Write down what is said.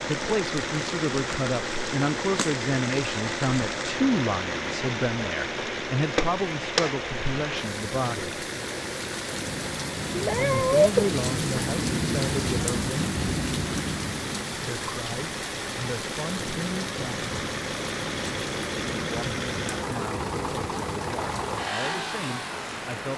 The place was considerably cut up, and on closer examination found that 2 lions had been there, and had probably struggled for possession of the body. All day long the house expanded with their wings, their cries, and their spontaneous laughter. All the same, I felt